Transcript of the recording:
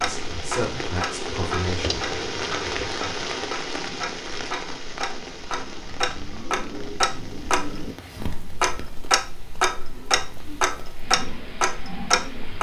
So that's confirmation.